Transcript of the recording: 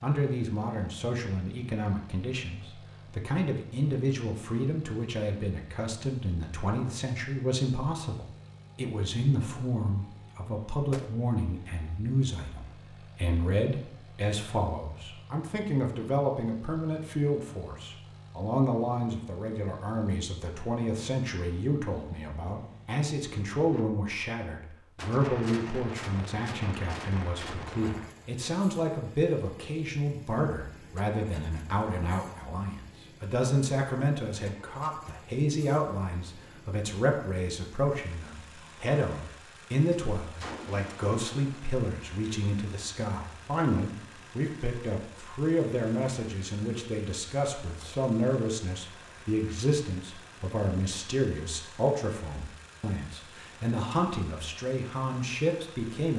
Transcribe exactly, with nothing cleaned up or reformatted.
Under these modern social and economic conditions, the kind of individual freedom to which I had been accustomed in the twentieth century was impossible. It was in the form of a public warning and news item, and read as follows. I'm thinking of developing a permanent field force along the lines of the regular armies of the twentieth century you told me about. As its control room was shattered, verbal reports from its action captain was precluded. It sounds like a bit of occasional barter rather than an out-and-out alliance. A dozen Sacramentos had caught the hazy outlines of its rep rays approaching them, head-on, in the twilight, like ghostly pillars reaching into the sky. Finally, we've picked up three of their messages in which they discuss with some nervousness the existence of our mysterious ultraphone plants, and the hunting of stray Han ships became